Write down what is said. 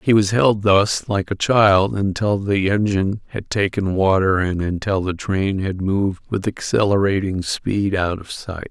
He was held thus like a child until the engine had taken water and until the train had moved with accelerating speed out of sight.